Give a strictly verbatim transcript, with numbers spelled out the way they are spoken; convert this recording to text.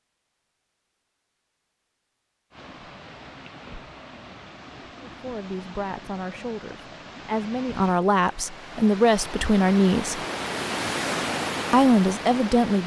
Four of these brats on our shoulders, as many on our laps, and the rest between our knees. The island is evidently